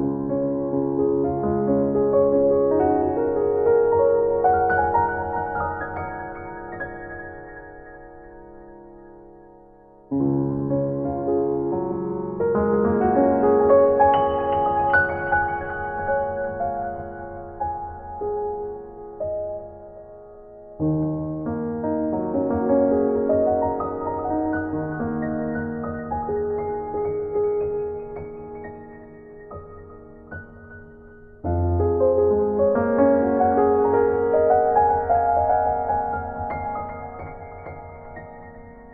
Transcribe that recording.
(no speech)